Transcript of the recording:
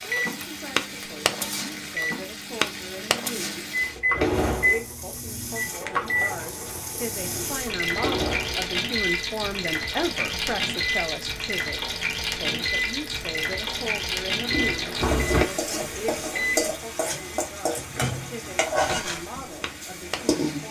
Is a finer model of the human form than ever Crassicellus chiseled. Things that you say that a soldier in the moon is a finer model of the human form.